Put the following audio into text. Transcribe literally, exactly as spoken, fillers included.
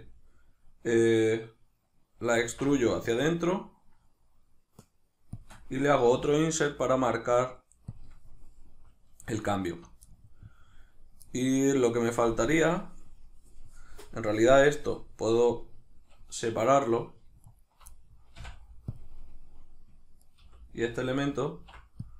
eh, la extruyo hacia adentro y le hago otro insert para marcar el cambio. Y lo que me faltaría, en realidad esto puedo separarlo y este elemento